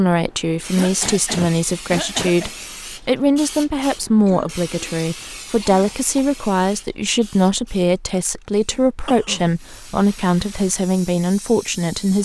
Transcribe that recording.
exonerate you from these testimonies of gratitude. It renders them perhaps more obligatory, for delicacy requires that you should not appear tacitly to reproach him on account of his having been unfortunate in his